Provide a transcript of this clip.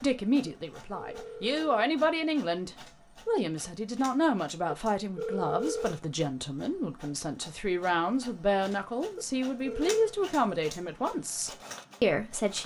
Dick immediately replied, "You or anybody in England." William said he did not know much about fighting with gloves, but if the gentleman would consent to 3 rounds with bare knuckles, he would be pleased to accommodate him at once. "Here," said she.